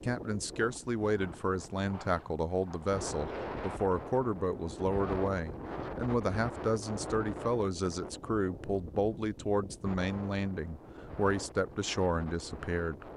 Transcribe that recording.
Captain scarcely waited for his land tackle to hold the vessel before a quarterboat was lowered away, and with a half-dozen sturdy fellows as its crew pulled boldly towards the main landing, where he stepped ashore and disappeared.